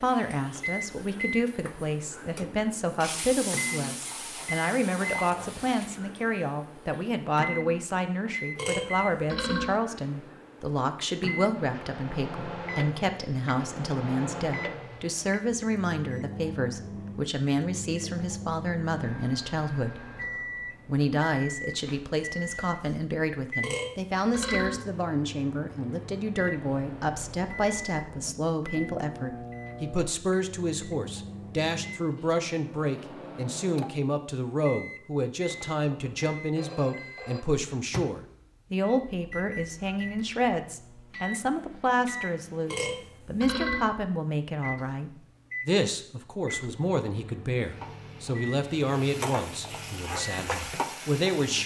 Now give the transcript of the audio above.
Father asked us what we could do for the place that had been so hospitable to us, and I remembered a box of plants in the carryall that we had bought at a wayside nursery for the flower beds in Charleston. The lock should be well wrapped up in paper and kept in the house until a man's death, to serve as a reminder of the favors which a man receives from his father and mother in his childhood. When he dies, it should be placed in his coffin and buried with him. They found the stairs to the barn chamber and lifted you dirty boy up step by step with slow, painful effort. He put spurs to his horse, dashed through brush and brake, and soon came up to the rogue, who had just time to jump in his boat and push from shore. The old paper is hanging in shreds, and some of the plaster is loose, but Mr. Popham will make it all right. This, of course, was more than he could bear, so he left the army at once, with a sad heart, where they were